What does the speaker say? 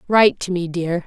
Write to me, dear.